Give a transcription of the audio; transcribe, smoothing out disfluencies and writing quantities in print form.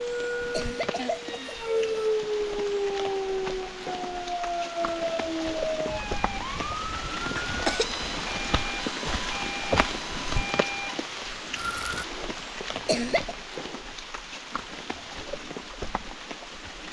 (no speech)